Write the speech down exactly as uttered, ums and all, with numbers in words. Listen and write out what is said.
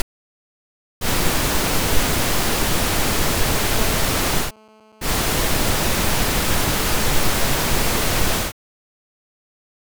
(no speech)